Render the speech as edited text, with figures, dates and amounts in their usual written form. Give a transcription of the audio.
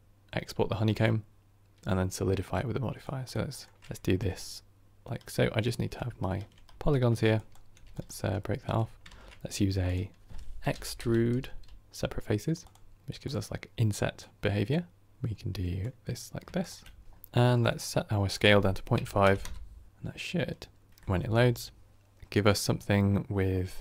export the honeycomb and then solidify it with a modifier. So let's do this like so. I just need to have my polygons here. Let's break that off. Let's use a extrude separate faces, which gives us like inset behavior. We can do this like this. And let's set our scale down to 0.5. And that should, when it loads, give us something with